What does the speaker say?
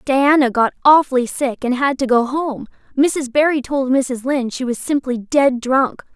Diana got awfully sick and had to go home. Mrs. Barry told Mrs. Lynde she was simply dead drunk.